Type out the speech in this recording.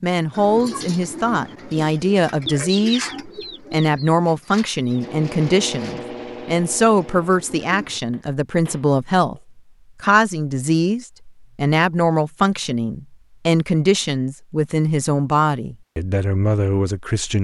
man holds in his thought the idea of disease and abnormal functioning and conditions, and so perverts the action of the principle of health, causing diseased and abnormal functioning and conditions within his own body. That her mother was a Christian